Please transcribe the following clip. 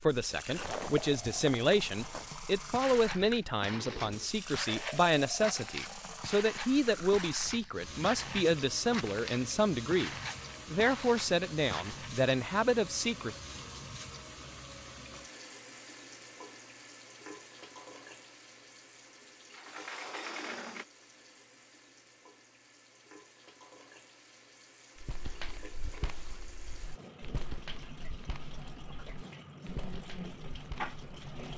For the second, which is dissimulation, it followeth many times upon secrecy by a necessity, so that he that will be secret must be a dissembler in some degree. Therefore set it down, that in habit of secrecy